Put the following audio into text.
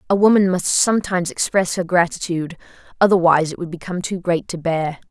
A woman must sometimes express her gratitude, otherwise it would become too great to bear.